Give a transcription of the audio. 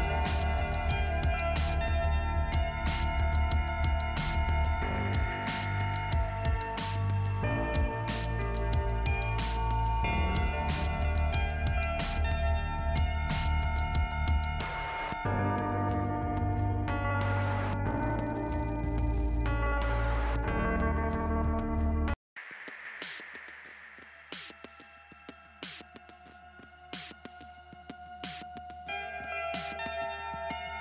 (no speech)